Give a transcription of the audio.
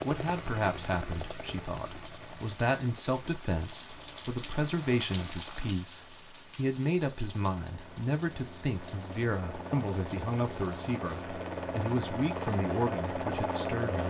What had perhaps happened, she thought, was that in self-defence, for the preservation of his peace, he had made up his mind never to think of Vera. He trembled as he hung up the receiver, and he was weak from the organ which had stirred him.